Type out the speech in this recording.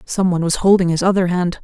Someone was holding his other hand.